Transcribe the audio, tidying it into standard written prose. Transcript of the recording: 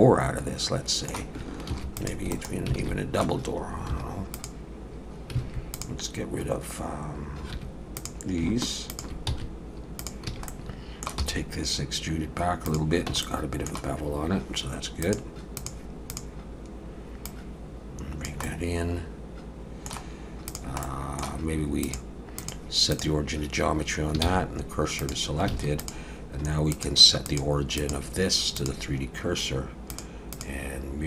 door out of this, let's say. Maybe even a double door. I don't know. Let's get rid of these. Take this, extrude it back a little bit. It's got a bit of a bevel on it, so that's good. Bring that in. Maybe we set the origin of geometry on that and the cursor to selected. And now we can set the origin of this to the 3D cursor and